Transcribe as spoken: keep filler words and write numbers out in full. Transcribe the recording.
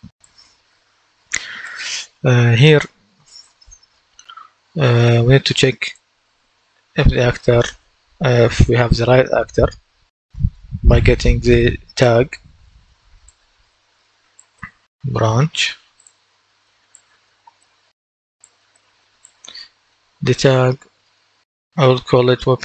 uh, here uh, we need to check if the actor uh, if we have the right actor by getting the tag branch, the tag I will call it web